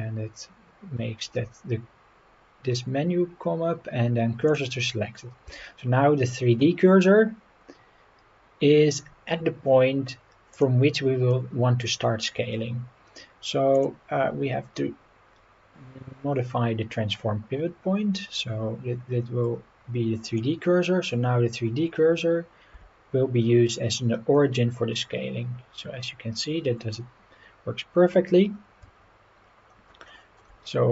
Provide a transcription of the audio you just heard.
and it makes that this menu come up and then cursors to selected. So now the 3D cursor is at the point from which we will want to start scaling. So we have to modify the transform pivot point, so it will be the 3D cursor. So now the 3D cursor will be used as an origin for the scaling. So as you can see, that works perfectly. So